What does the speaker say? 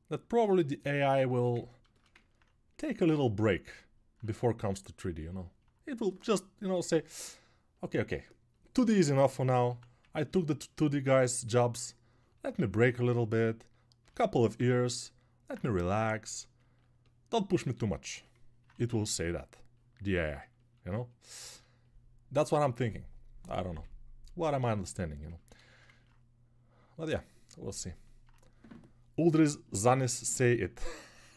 that probably the AI will take a little break before it comes to 3D, you know. It will just, you know, say, okay, 2D is enough for now. I took the 2D guys' jobs. Let me break a little bit. Couple of years. Let me relax. Don't push me too much. It will say that. The AI, you know. That's what I'm thinking. I don't know. What am I understanding, you know? But yeah, we'll see. Uldris Zanis say it.